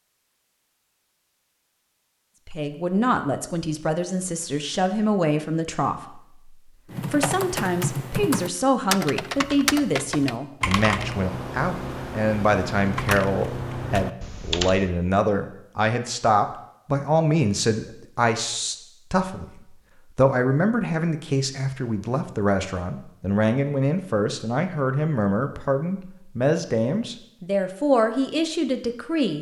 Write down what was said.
Pig would not let Squinty's brothers and sisters shove him away from the trough. For sometimes, pigs are so hungry that they do this, you know. The match went out, and by the time Carol had lighted another, I had stopped, by all means, said I stuffily. Though I remembered having the case after we'd left the restaurant. Then Rangan went in first, and I heard him murmur, "Pardon, mes dames?" Therefore, he issued a decree